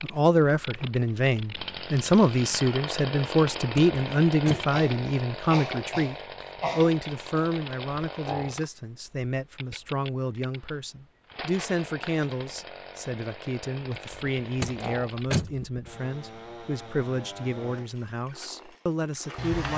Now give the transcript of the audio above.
But all their effort had been in vain, and some of these suitors had been forced to beat an undignified and even comic retreat, owing to the firm and ironical resistance they met from a strong-willed young person. "Do send for candles," said Rakitin, with the free and easy air of a most intimate friend, who is privileged to give orders in the house. "Let a secluded